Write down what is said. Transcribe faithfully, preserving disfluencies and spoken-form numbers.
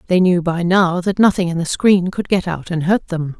They knew by now that nothing in the screen could get out and hurt them.